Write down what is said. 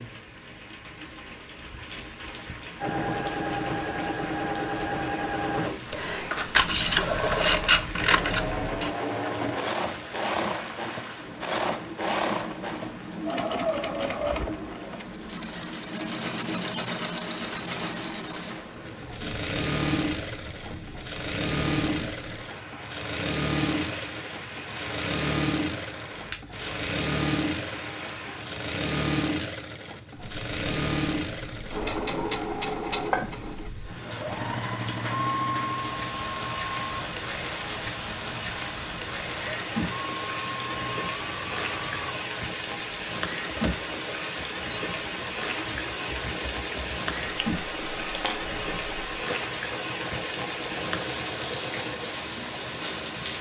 (no speech)